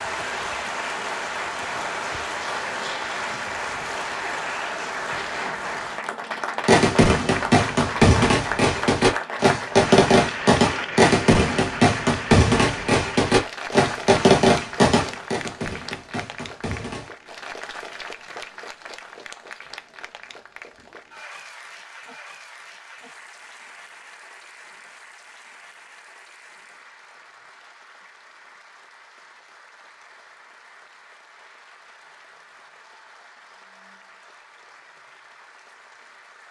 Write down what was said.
(no speech)